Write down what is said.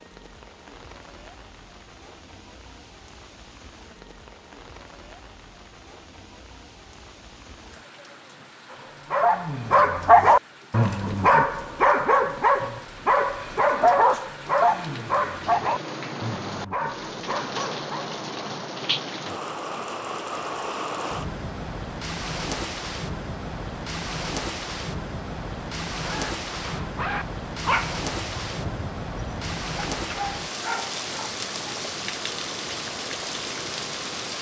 (no speech)